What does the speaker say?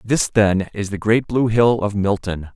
This, then, is the Great Blue Hill of Milton.